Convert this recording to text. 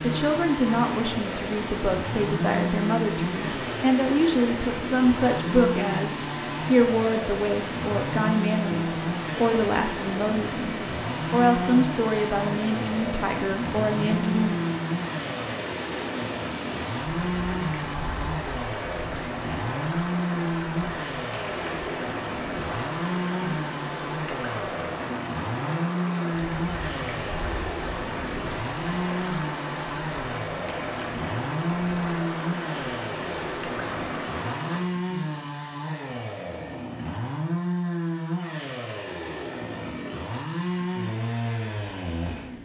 The children did not wish me to read the books they desired their mother to read, and I usually took some such book as Here Ward the Waif, or Guy Mannering, or The Last of the Mohicans, or else some story about a man-eating tiger or a man-eating